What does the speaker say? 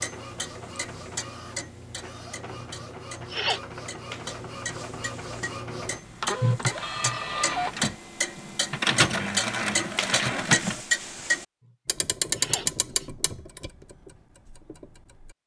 (no speech)